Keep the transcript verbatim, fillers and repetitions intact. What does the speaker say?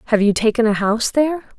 Have you taken a house there?